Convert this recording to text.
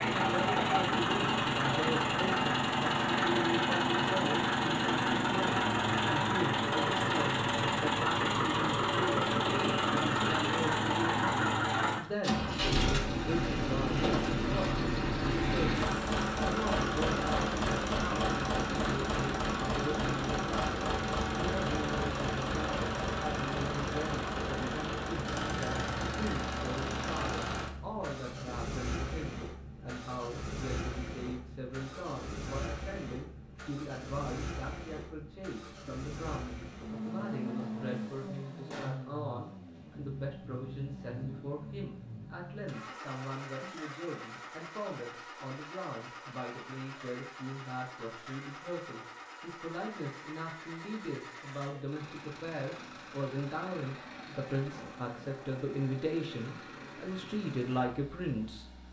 Then, waiting for our train to cross, hey, come on, boy, all that happened to him, and how he had to be saved several times by attendants giving advice that he had purchased from the Brahmin. Nothing was bread for him to stand on, and the best provisions set before him. At length, someone went to a jogi and found it on the ground by the place where the fool had prostrated herself. His politeness in asking details about domestic affairs was entirely. The prince accepted the invitation and was treated like a prince.